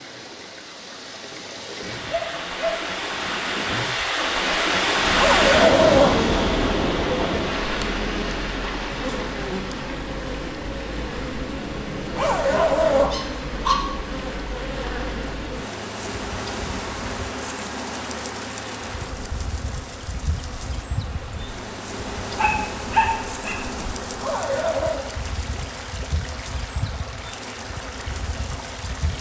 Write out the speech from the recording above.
(no speech)